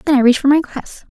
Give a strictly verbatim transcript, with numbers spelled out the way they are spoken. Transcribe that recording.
Then I reached for my glass.